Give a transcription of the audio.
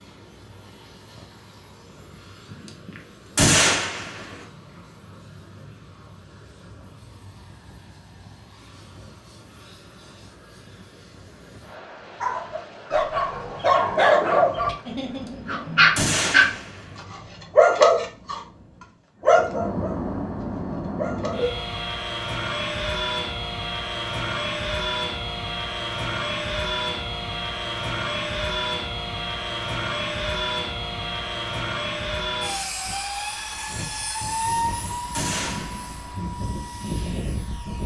(no speech)